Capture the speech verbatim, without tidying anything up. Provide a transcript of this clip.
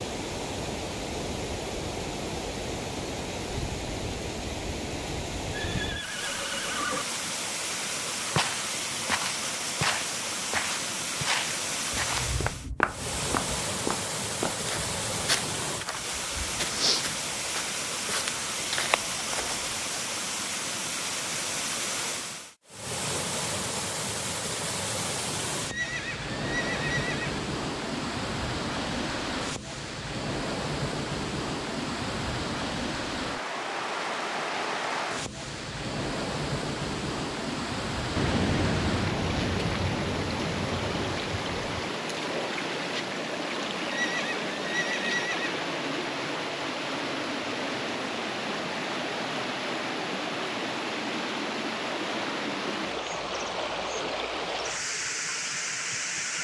(no speech)